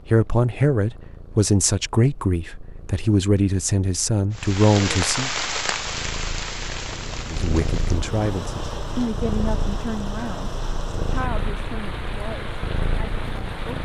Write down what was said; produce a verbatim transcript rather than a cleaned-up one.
Hereupon Herod was in such great grief that he was ready to send his son to Rome to see his wicked contrivances. Getting up and turning around. The child was turning away.